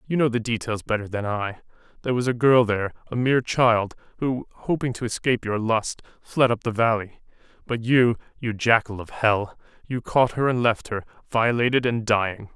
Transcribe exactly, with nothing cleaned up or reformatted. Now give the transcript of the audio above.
You know the details better than I. There was a girl there, a mere child, who, hoping to escape your lust, fled up the valley. But you, you jackal of hell, you caught her and left her, violated and dying.